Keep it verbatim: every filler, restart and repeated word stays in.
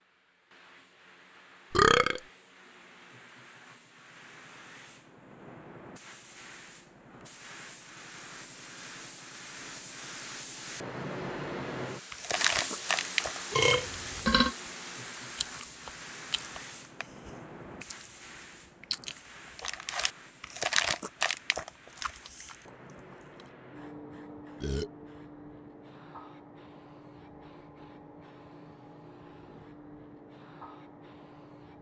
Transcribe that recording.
(no speech)